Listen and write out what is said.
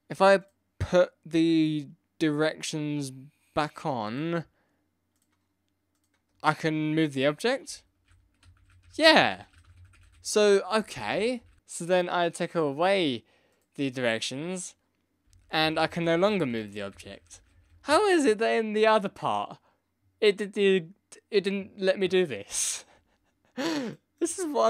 If I put the directions back on, I can move the object? Yeah. So, okay. So then I take away the directions, and I can no longer move the object. How is it that in the other part, it didn't let me do this? This is what